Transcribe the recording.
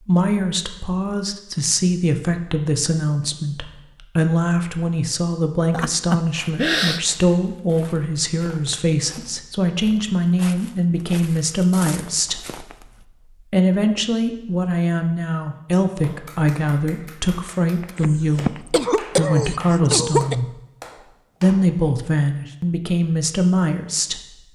Myers paused to see the effect of this announcement, and laughed when he saw the blank astonishment which stole over his hearers' faces. So I changed my name and became Mr. Myers. And eventually, what I am now, Elphick, I gather, took fright from you and went to Cardlestone. Then they both vanished and became Mr. Myers.